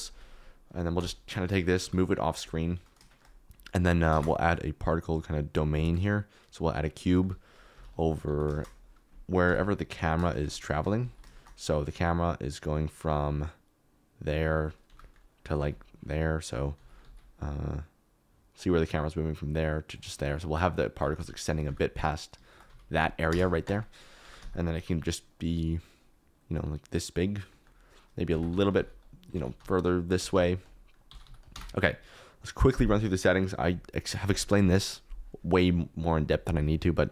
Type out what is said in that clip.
And then we'll just kind of take this, move it off screen. And then we'll add a particle kind of domain here. So we'll add a cube over wherever the camera is traveling. So the camera is going from there to like there. So see where the camera's moving from there to just there. So we'll have the particles extending a bit past that area right there. And then it can just be, you know, like this big, maybe a little bit, you know, further this way. Okay, let's quickly run through the settings. I have explained this way more in depth than I need to, but